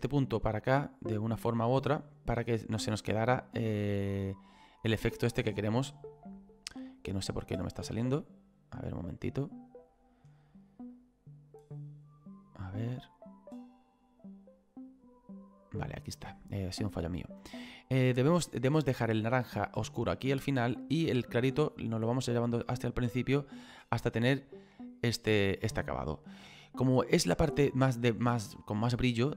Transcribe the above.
este punto para acá de una forma u otra para que no se nos quedara el efecto este que queremos, que no sé por qué no me está saliendo. A ver, un momentito. A ver. Vale, aquí está. Ha sido un fallo mío. Debemos dejar el naranja oscuro aquí al final y el clarito nos lo vamos a ir llevando hasta el principio hasta tener este acabado. Como es la parte con más brillo,